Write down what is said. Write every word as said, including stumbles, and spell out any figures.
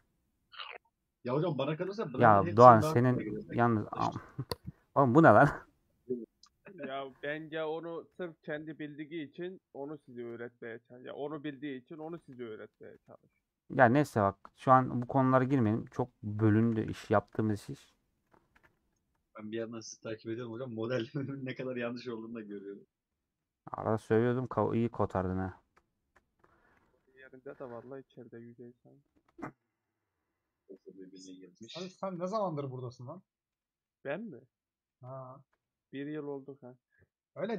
Ya hocam bana kalırsa Ya Doğan senin yalnız oğlum bu ne lan? Ya bence onu sırf kendi bildiği için onu size öğretmeye çalışıyor. Ya onu bildiği için onu size öğretmeye çalışıyor. Ya neyse bak şu an bu konulara girmeyelim. Çok bölündü iş yaptığımız iş. Ben bir yandan sizi takip ediyorum hocam. Modellemenin ne kadar yanlış olduğunu da görüyorum. Arada söylüyordum iyi kotardın ha. Yerinde de vallahi içeride yüzeysen. Bizi yırtmış. Abi sen ne zamandır buradasın lan? Ben mi? Ha. Bir yıl oldu ha. Öyle